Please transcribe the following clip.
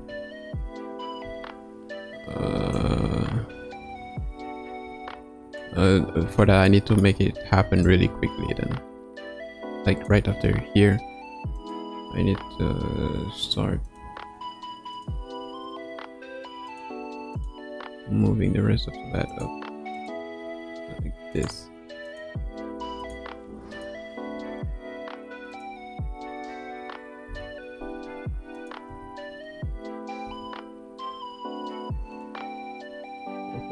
For that I need to make it happen really quickly then. Like right after here, I need to start moving the rest of the bed up like this.